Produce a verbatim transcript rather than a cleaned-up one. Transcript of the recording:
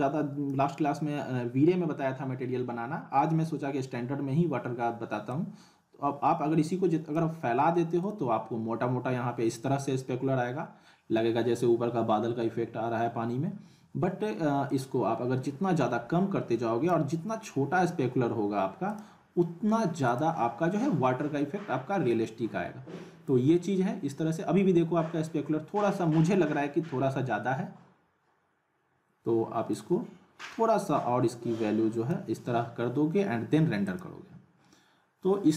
ज़्यादा last class में वीरे में बताया था मटेरियल बनाना, आज मैं सोचा कि स्टैंडर्ड में ही वाटर का बताता हूँ। तो अब आप अगर इसी को अगर आप फैला देते हो तो आपको मोटा मोटा यहाँ पे इस तरह से स्पेकुलर आएगा, लगेगा जैसे ऊपर का बादल का इफेक्ट आ रहा है पानी में। बट इसको आप अगर जितना ज़्यादा कम करते जाओगे और जितना छोटा स्पेकुलर होगा आपका, उतना ज़्यादा आपका जो है वाटर का इफेक्ट आपका रियलिस्टिक आएगा। तो ये चीज़ है इस तरह से। अभी भी देखो आपका स्पेकुलर थोड़ा सा मुझे लग रहा है कि थोड़ा सा ज़्यादा है, तो आप इसको थोड़ा सा और इसकी वैल्यू जो है इस तरह कर दोगे एंड देन रेंडर करोगे। तो इस